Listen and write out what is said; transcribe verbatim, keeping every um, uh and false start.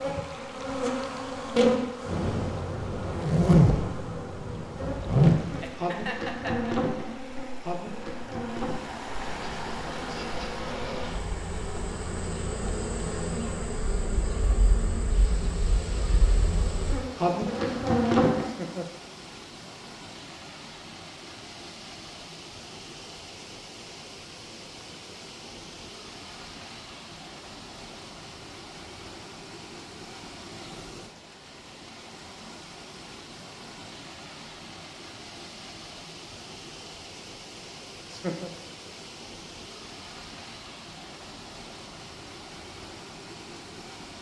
(no speech)